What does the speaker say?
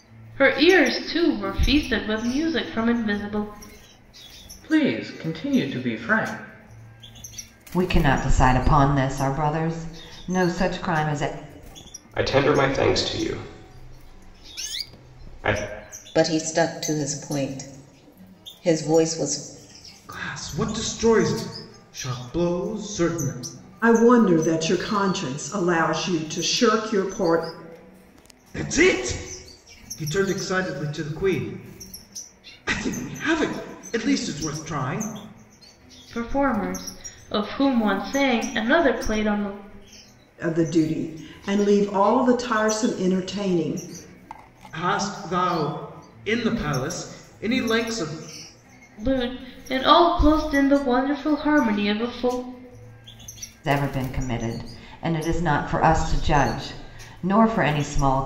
Her ears, too, were feasted with music from Invisible. Please continue to be frank. We cannot decide upon this, our brothers. No such crime as it. I tender my thanks to you. But he stuck to his point. His voice was... Glass, what destroys it? Sharp blows, certain... I wonder that your conscience allows you to shirk your part. That's it! He turned excitedly to the Queen. I think we have it. At least it's worth trying. Performers, of whom one sang, another played on the duty, and leave all the tiresome entertaining. Hast thou, in the palace, any lengths of lute, and all closed in the wonderful harmony of a full ever been committed, and it is not for us to judge, nor for any small